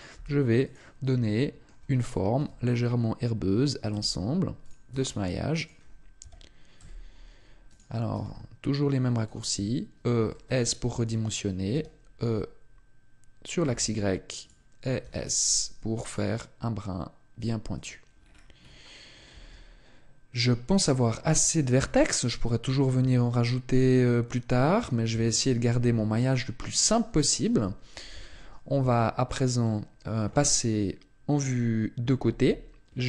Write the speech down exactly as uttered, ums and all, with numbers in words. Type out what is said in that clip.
je vais donner une forme légèrement herbeuse à l'ensemble de ce maillage. Alors, toujours les mêmes raccourcis, E, S pour redimensionner, E sur l'axe Y et S pour faire un brin bien pointu. Je pense avoir assez de vertex, je pourrais toujours venir en rajouter euh, plus tard, mais je vais essayer de garder mon maillage le plus simple possible. On va à présent euh, passer en vue de côté.